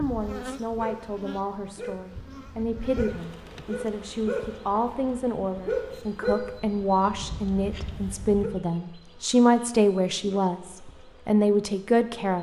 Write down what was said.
Morning, Snow White told them all her story, and they pitied her and said if she would keep all things in order and cook and wash and knit and spin for them, she might stay where she was, and they would take good care of her.